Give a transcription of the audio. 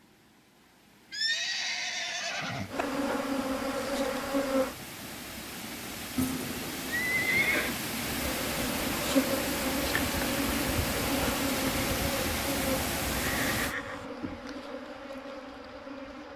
(no speech)